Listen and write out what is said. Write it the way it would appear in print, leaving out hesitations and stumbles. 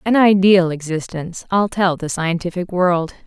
An ideal existence, I'll tell the scientific world.